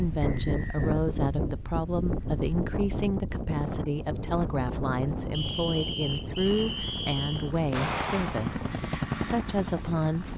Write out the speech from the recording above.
invention arose out of the problem of increasing the capacity of telegraph lines employed in through and way service, such as upon